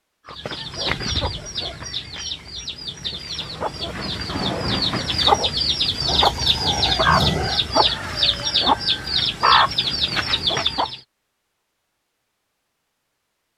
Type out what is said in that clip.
(no speech)